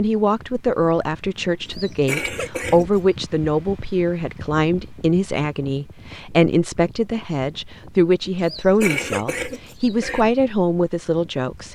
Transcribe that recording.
He walked with the Earl after church to the gate, over which the noble peer had climbed in his agony, and inspected the hedge through which he had thrown himself. He was quite at home with his little jokes,